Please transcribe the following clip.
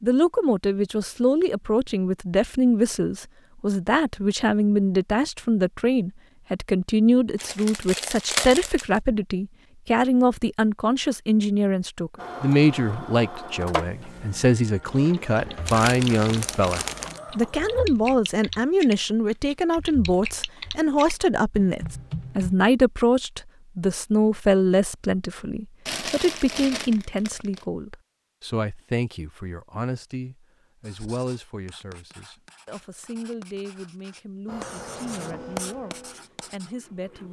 The locomotive, which was slowly approaching with deafening whistles, was that which, having been detached from the train, had continued its route with such terrific rapidity, carrying off the unconscious engineer and stoker. The Major liked Joe Wegg and says he's a clean-cut, fine young fella. The cannonballs and ammunition were taken out in boats and hoisted up in nets. As night approached, the snow fell less plentifully, but it became intensely cold. So I thank you for your honesty as well as for your services. Of a single day would make him lose his senior at New York, and his bet